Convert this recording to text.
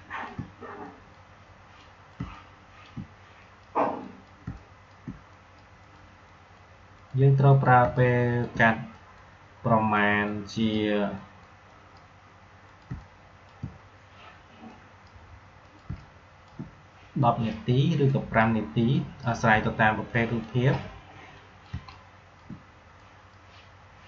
dương trâu pra pe cắt proman chia đọc nhật tí rồi gặp ram nhật tí sai tao tam một phe tu thiếp